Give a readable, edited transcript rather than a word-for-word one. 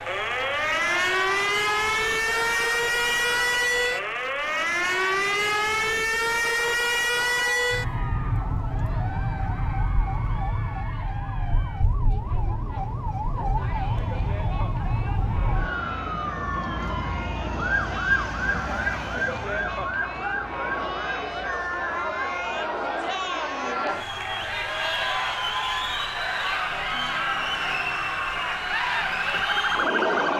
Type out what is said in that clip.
(no speech)